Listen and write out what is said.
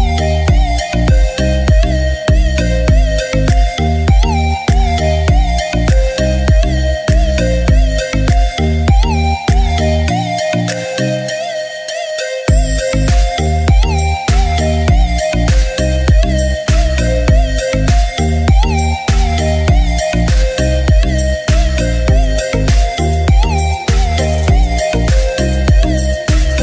(no speech)